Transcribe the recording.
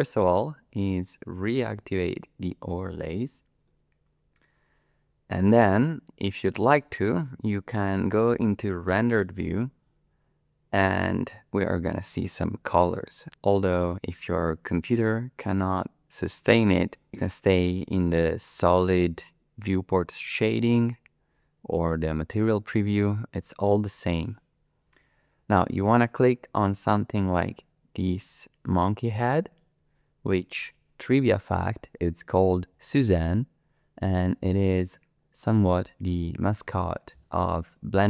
First of all is reactivate the overlays. And then if you'd like to, you can go into rendered view and we are going to see some colors. Although if your computer cannot sustain it, you can stay in the solid viewport shading or the material preview. It's all the same. Now you want to click on something like this monkey head, which trivia fact, it's called Suzanne, and it is somewhat the mascot of Blender.